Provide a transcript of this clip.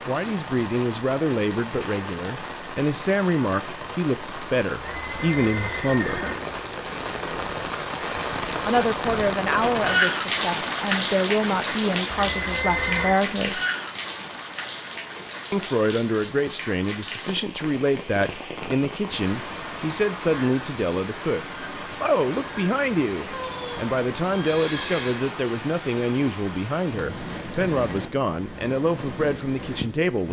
Whitey's breathing was rather labored but regular, and as Sam remarked, he looked better, even in his slumber. Another quarter of an hour of this success, and there will not be any carcasses left in the barricade. Freud, under a great strain, it is sufficient to relate that, in the kitchen, he said suddenly to Della the cook, "Oh, look behind you!" And by the time Della discovered that there was nothing unusual behind her, Penrod was gone, and a loaf of bread from the kitchen table